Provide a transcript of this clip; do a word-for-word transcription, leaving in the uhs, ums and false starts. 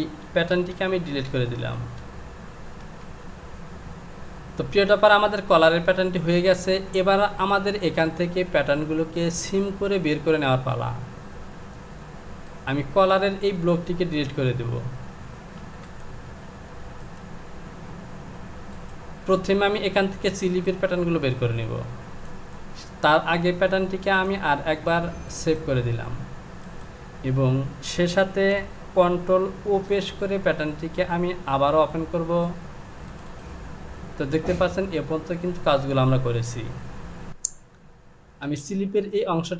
প্যাটার্নটিকে আমি ডিলিট করে দিলাম। তো প্রিয় টপার, আমাদের কলারের প্যাটার্নটি হয়ে গেছে। এবার আমাদের এখান থেকে প্যাটার্নগুলোকে সিম করে বের করে নেওয়ার পালা। আমি কলারের এই ব্লকটিকে ডিলিট করে দেব। প্রথমে আমি এখান থেকে স্লিপের প্যাটার্নগুলো বের করে নেব। তার আগে প্যাটার্নটিকে আমি আর একবার সেভ করে দিলাম এবং সে সাথে কন্ট্রোল ও প্রেস করে প্যাটার্নটিকে আমি আবারও ওপেন করব। তো দেখতে পাচ্ছেন এ পর্যন্ত কিন্তু কাজগুলো আমরা করেছি। আমি স্লিপের এই অংশটি